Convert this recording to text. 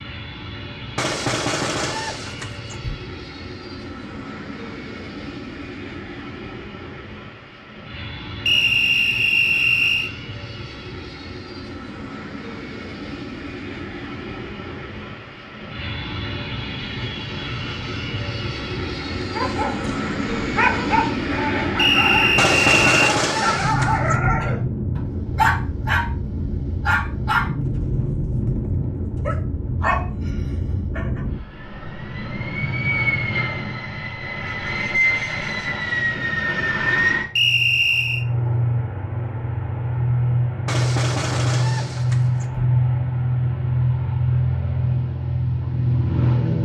(no speech)